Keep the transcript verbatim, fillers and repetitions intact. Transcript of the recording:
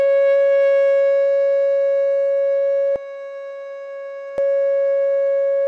(no speech)